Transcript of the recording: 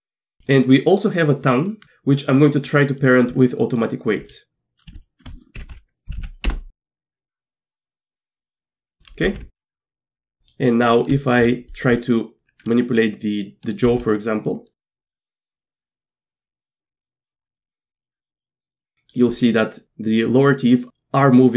And we also have a tongue, which I'm going to try to parent with automatic waits. Okay. And now if I try to manipulate the jaw, for example, you'll see that the lower teeth are moving